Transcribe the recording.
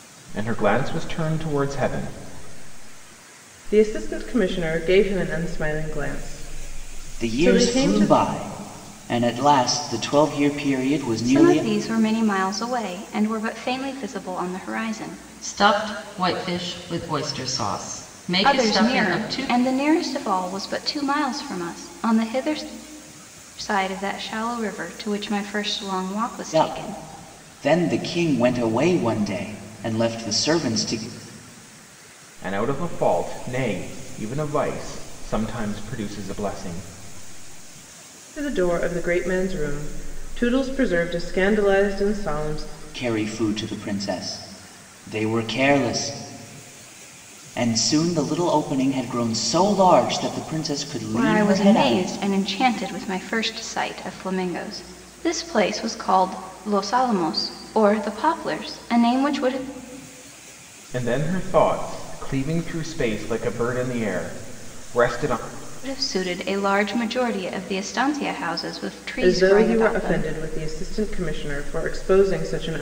and her glance was turned towards heaven. The Assistant Commissioner gave him an unsmiling glance. The years flew by, and at last the 12-year period was nearly... Some of these were many miles away, and were but faintly visible on the horizon. Stuffed whitefish with oyster sauce. Make others nearer, and the nearest of all was but 2 miles from us, on the hither side of that shallow river to which my first long walk was taken. Then the king went away one day, and left the servants to... And out of a fault, nay, even a vice, sometimes produces a blessing. To the door of the great man's room, Toodles preserved a scandalized and solemn... Carry food to the princess. They were careless. And soon the little opening had grown so large that the princess could lean her head out. I was amazed and enchanted with my first sight of flamingos. This place was called Los Alamos, or the Poplars, a name which would have... And then her thoughts, cleaving through space like a bird in the air, rested on... would have suited a large majority of the estancia houses with trees growing about them. As though he were offended with the Assistant Commissioner for exposing such an